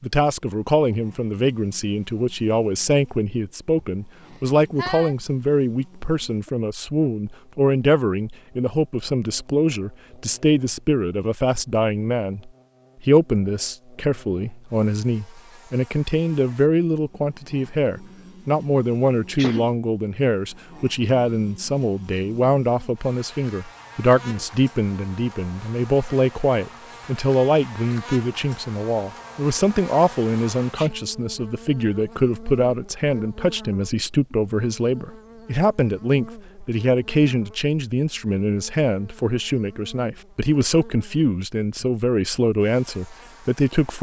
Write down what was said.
The task of recalling him from the vagrancy into which he always sank when he had spoken was like recalling some very weak person from a swoon, or endeavoring, in the hope of some disclosure, to stay the spirit of a fast-dying man. He opened this, carefully, on his knee, and it contained a very little quantity of hair, not more than 1 or 2 long golden hairs, which he had in some old day wound off upon his finger. The darkness deepened and deepened, and they both lay quiet, until a light gleamed through the chinks in the wall. There was something awful in his unconsciousness of the figure that could have put out its hand and touched him as he stooped over his labor. It happened at length that he had occasion to change the instrument in his hand for his shoemaker's knife, but he was so confused and so very slow to answer that they took